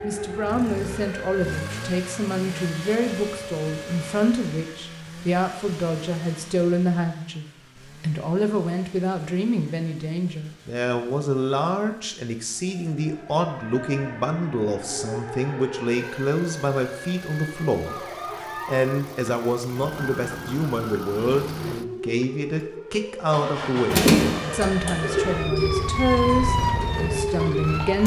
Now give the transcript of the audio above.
Mr. Brownlow sent Oliver to take some money to the very bookstall in front of which the Artful Dodger had stolen the handkerchief. And Oliver went without dreaming of any danger. There was a large and exceedingly odd-looking bundle of something which lay close by my feet on the floor. And as I was not in the best humor in the world, I gave it a kick out of the way. Sometimes treading on his toes, or stumbling against